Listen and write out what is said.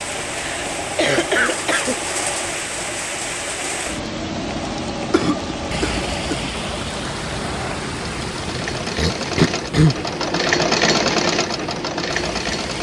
(no speech)